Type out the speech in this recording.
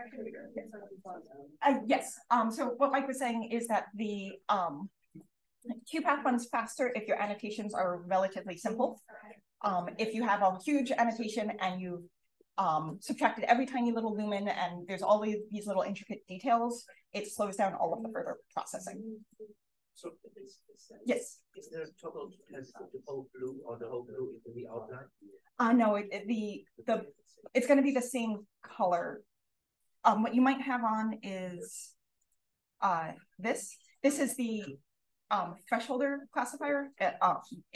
Yes. So what Mike was saying is that the QuPath runs faster if your annotations are relatively simple. If you have a huge annotation and you've subtracted every tiny little lumen and there's all these little intricate details, it slows down all of the further processing. So yes. Is there a toggle to test the whole blue or the whole blue into the outline? No, it's going to be the same color. What you might have on is this. This is the thresholder classifier.